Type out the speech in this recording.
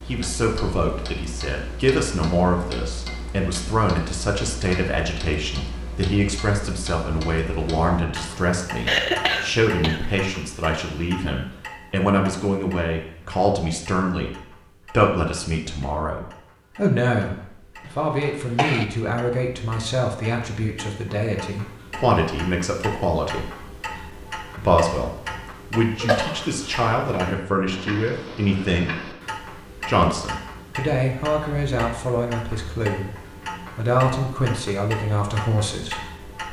He was so provoked that he said, "Give us no more of this," and was thrown into such a state of agitation that he expressed himself in a way that alarmed and distressed me, showed him impatience that I should leave him, and when I was going away, called to me sternly, "Don't let us meet tomorrow." Oh no, far be it from me to arrogate to myself the attributes of the deity. Quantity makes up for quality. Boswell, would you teach this child that I have furnished you with anything? Johnson. Today, Harker is out following up his clue. Adult and Quincy are looking after horses.